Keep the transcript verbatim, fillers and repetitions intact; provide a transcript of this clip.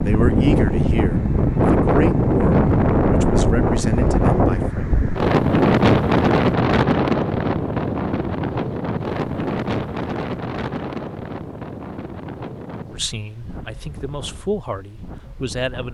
They were eager to hear of the great world which was represented to them by Frank. Scene, I think the most foolhardy was that of an